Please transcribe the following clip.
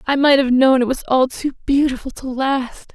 I might have known it was all too beautiful to last.